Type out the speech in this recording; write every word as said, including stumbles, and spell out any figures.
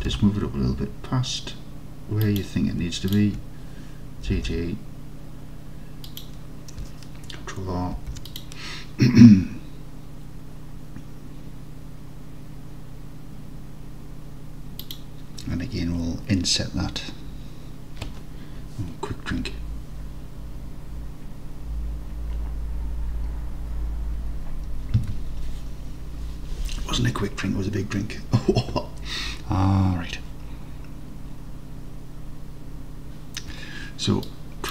just move it up a little bit past where you think it needs to be. T T, Control R. And again we'll inset that. Oh, quick drink. It wasn't a quick drink, it was a big drink. Alright. So